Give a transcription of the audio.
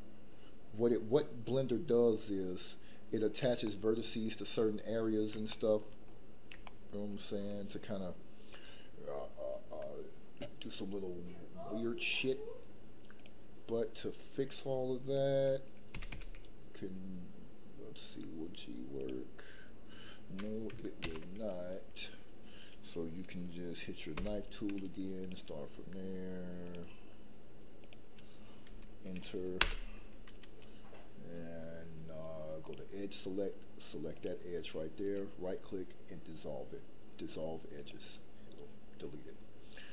what Blender does is it attaches vertices to certain areas and stuff, you know what I'm saying, to kind of do some little weird shit. But to fix all of that, let's see, will G work? No, it will not. So you can just hit your knife tool again, start from there, enter, and go to edge select, select that edge right there, right click and dissolve it, dissolve edges, delete it.